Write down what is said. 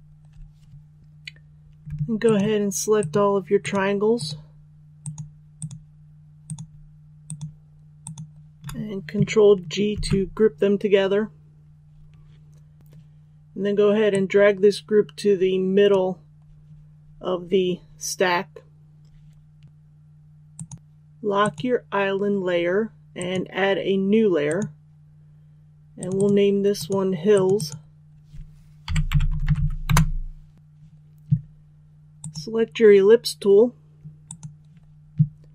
And go ahead and select all of your triangles. And Control-G to group them together. And then go ahead and drag this group to the middle of the stack. Lock your island layer and add a new layer. And we'll name this one Hills. Select your ellipse tool